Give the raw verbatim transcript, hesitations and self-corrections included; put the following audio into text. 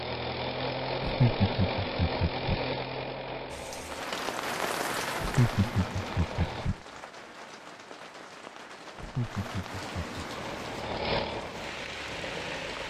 (no speech)